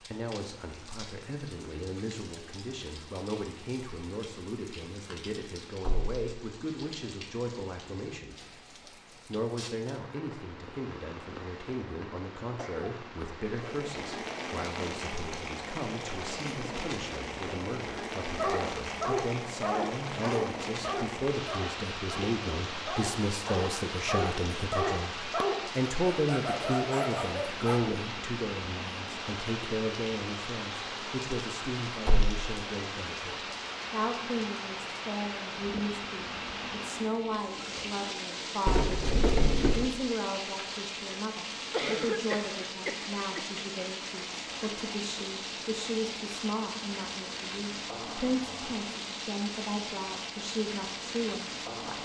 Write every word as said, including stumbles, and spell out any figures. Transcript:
and now is Antipater evidently in a miserable condition, while nobody came to him nor saluted him as they did at his going away with good wishes of joyful acclamations. Nor was there now anything to hinder them from entertaining him, on the contrary, with bitter curses, while they supposed he was come to receive his punishment for the murder of his brother. But then Solomon and Alexis, before the king's death was made known, dismissed those that were shut up in the Hippodrome, and told them that the king ordered them to go away to their own lands, and take care of their own friends, which was esteemed by the nation a great benefit. Thou queen was fair and beauty speak, but Snow White was lovely and far different. Queen Cinderella brought peace to her mother, but the joy of her heart now she should get into, but to the shoe, the shoe is too small and not meant for you. Prince, Prince, again for thy bride, for she is not the true one.